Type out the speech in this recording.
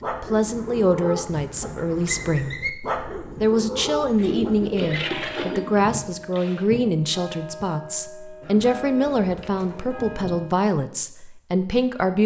pleasantly odorous nights of early spring. There was a chill in the evening air, but the grass was growing green in sheltered spots, and Geoffrey Miller had found purple-petaled violets and pink arbutus